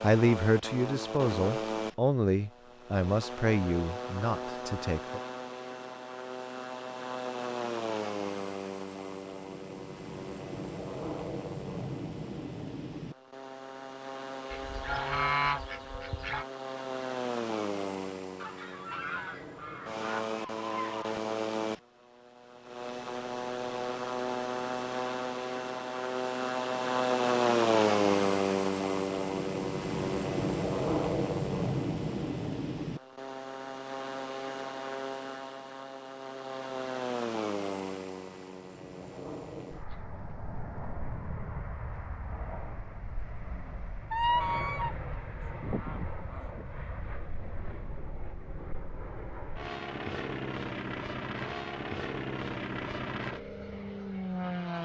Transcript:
I leave her to your disposal, only I must pray you not to take her."